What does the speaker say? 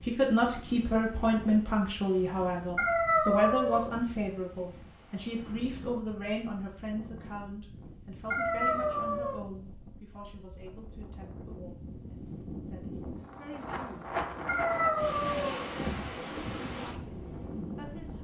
She could not keep her appointment punctually, however. The weather was unfavorable, and she had grieved over the rain on her friend's account and felt it very much on her own before she was able to attempt the walk, said he. Very true.